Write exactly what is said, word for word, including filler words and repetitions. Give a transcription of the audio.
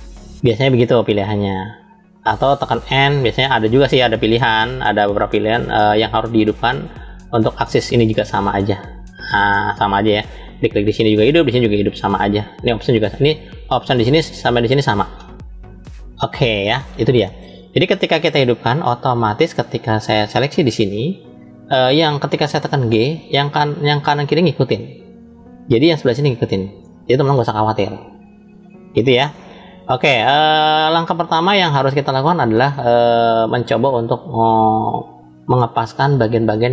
Biasanya begitu pilihannya. Atau tekan N, biasanya ada juga sih ada pilihan, ada beberapa pilihan uh, yang harus dihidupkan. Untuk akses ini juga sama aja. Nah, sama aja ya. Klik di sini juga hidup, di sini juga hidup, sama aja. Ini option juga, ini option di sini sampai di sini sama. Oke okay, ya, itu dia. Jadi ketika kita hidupkan, otomatis ketika saya seleksi di sini, uh, yang ketika saya tekan G, yang kan, yang kanan kiri ngikutin. Jadi yang sebelah sini ngikutin. Jadi teman-teman gak usah khawatir. Gitu ya. Oke, okay, uh, langkah pertama yang harus kita lakukan adalah uh, mencoba untuk uh, mengepaskan bagian-bagian